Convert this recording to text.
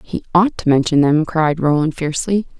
"He ought to mention them," cried Roland fiercely.